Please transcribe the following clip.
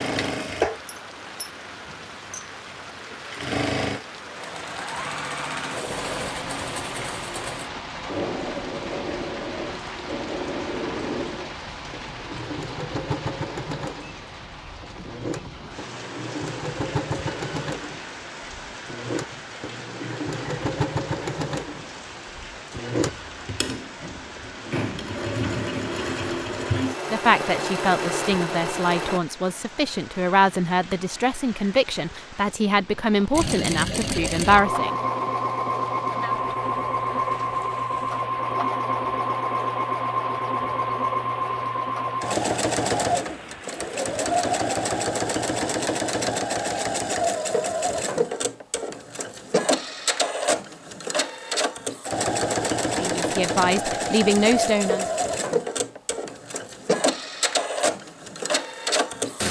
The fact that she felt the sting of their sly taunts was sufficient to arouse in her the distressing conviction that he had become important enough to prove embarrassing. He advised, leaving no stone unturned.